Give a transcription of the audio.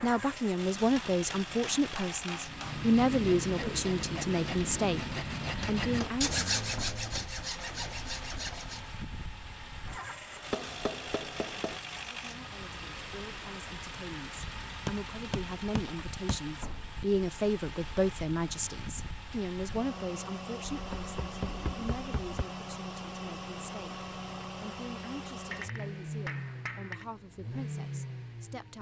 Now Buckingham was one of those unfortunate persons who never lose an opportunity to make a mistake, and being anxious... entertainments, and will probably have many invitations, being a favourite with both their majesties. Buckingham was one of those unfortunate persons who never lose an opportunity to make a mistake, and being anxious to display his zeal on behalf of the princess, stepped